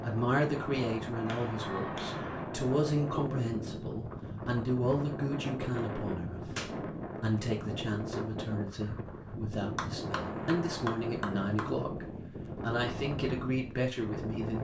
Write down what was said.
admire the Creator and all his works, to us incomprehensible, and do all the good you can upon earth, and take the chance of eternity without despair. And this morning at 9 o'clock, and I think it agreed better with me than